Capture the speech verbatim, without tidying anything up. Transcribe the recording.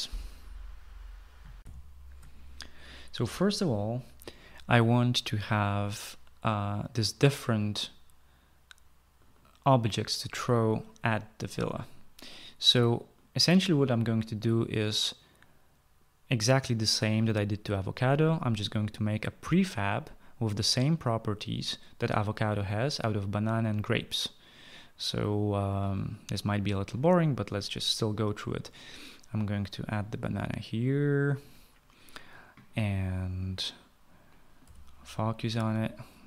So first of all, I want to have uh, these different objects to throw at the villa. So essentially what I'm going to do is exactly the same that I did to Avocado. I'm just going to make a prefab with the same properties that Avocado has out of banana and grapes. So um, this might be a little boring, but let's just still go through it. I'm going to add the banana here and focus on it.